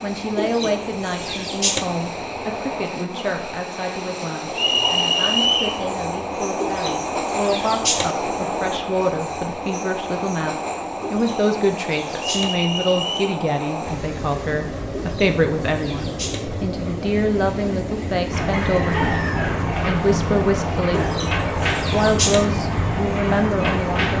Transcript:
When she lay awake at night thinking of home, a cricket would chirp outside the wigwam, and a hand slip in a leaf full of berries, or a bark cup of fresh water for the feverish little mouth. It was those good traits that soon made little Giddy Gatty, as they called her, a favourite with everyone. Into the dear loving little face bent over her, and whisper wistfully, "Wild Rose, you remember, Onawandah,